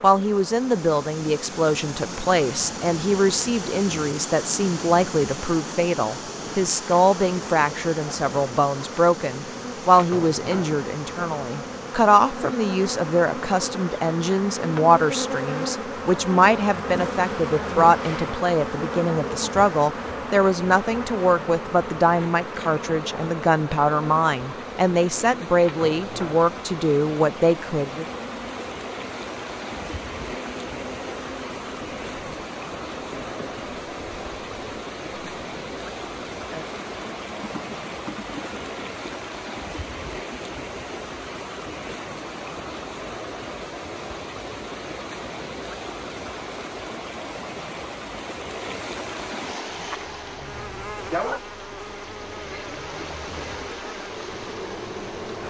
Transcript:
While he was in the building, the explosion took place, and he received injuries that seemed likely to prove fatal, his skull being fractured and several bones broken, while he was injured internally. Cut off from the use of their accustomed engines and water streams, which might have been effective if brought into play at the beginning of the struggle, there was nothing to work with but the dynamite cartridge and the gunpowder mine, and they set bravely to work to do what they could with